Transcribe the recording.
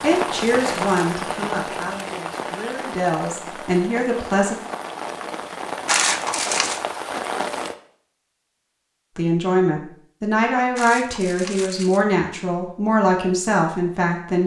And cheers one to come up out of those dreary dells and hear the pleasant, the enjoyment. The night I arrived here, he was more natural, more like himself, in fact, than